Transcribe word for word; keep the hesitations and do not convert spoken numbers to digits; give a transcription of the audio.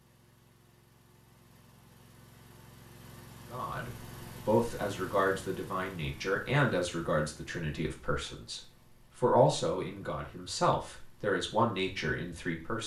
God, both as regards the divine nature and as regards the Trinity of persons. For also in God himself there is one nature in three persons.